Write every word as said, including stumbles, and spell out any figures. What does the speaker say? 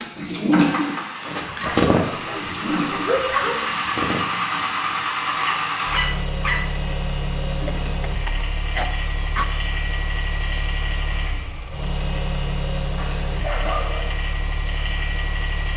(no speech)